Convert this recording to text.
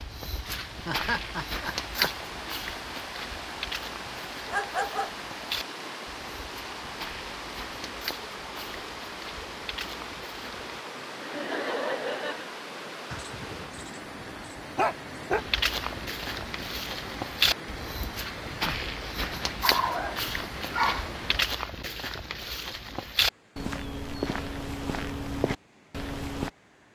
(no speech)